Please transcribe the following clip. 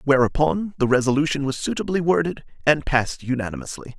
whereupon the resolution was suitably worded and passed unanimously.